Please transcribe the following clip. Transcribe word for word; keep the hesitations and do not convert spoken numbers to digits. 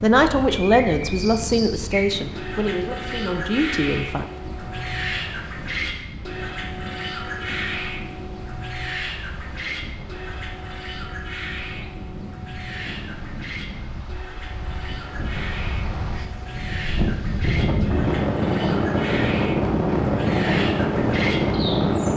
The night on which Leonards was last seen at the station, when he was last seen on duty in fact.